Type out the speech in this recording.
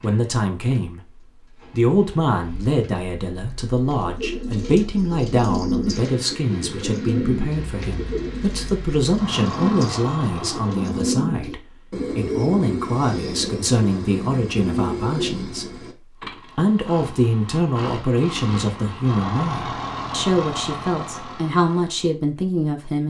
When the time came, the old man led Iadilla to the lodge and bade him lie down on the bed of skins which had been prepared for him. But the presumption always lies on the other side, in all inquiries concerning the origin of our passions, and of the internal operations of the human mind. Show what she felt, and how much she had been thinking of him